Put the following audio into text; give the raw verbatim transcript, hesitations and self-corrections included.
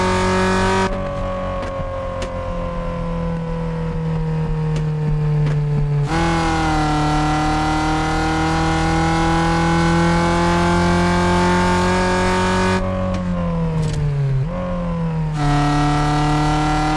(no speech)